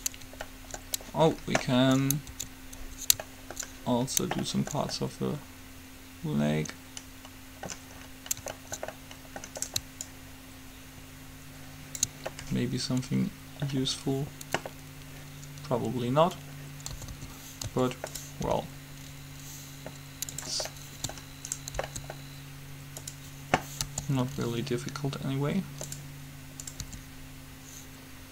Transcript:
Oh, we can also do some parts of the leg. Maybe something useful. Probably not. But, well, it's not really difficult anyway.